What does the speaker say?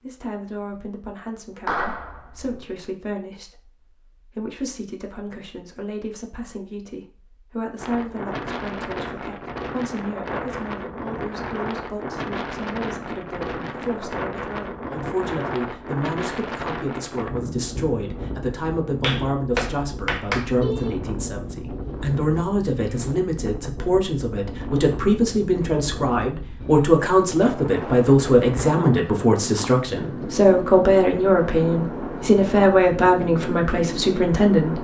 This time the door opened upon a handsome cabinet, sumptuously furnished, in which was seated upon cushions a lady of surpassing beauty, who at the sound of the lock sprang to the trigger. "Monseigneur, at this moment all those doors, bolts, locks, and walls that could have broken were forced and overthrown." Unfortunately, the manuscript copy of this work was destroyed at the time of the bombardment of Strasbourg by the Germans in 1870, and our knowledge of it is limited to portions of it which had previously been transcribed, or to accounts left of it by those who had examined it before its destruction. So, Colbert, in your opinion, is in a fair way of bargaining for my place of superintendent?